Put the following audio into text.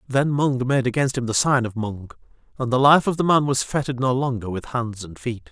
Then Mung made against him the sign of Mung, and the life of the man was fettered no longer with hands and feet.